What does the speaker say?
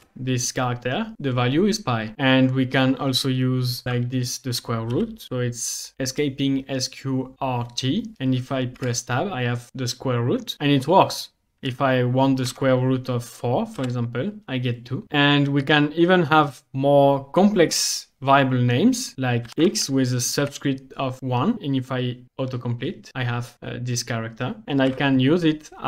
this character, the value is pi. And we can also use like this the square root, so it's escaping sqrt, and if I press tab I have the square root and it works. If I want the square root of 4, for example, I get 2. And we can even have more complex variable names like x with a subscript of 1, and if I autocomplete I have this character, and I can use it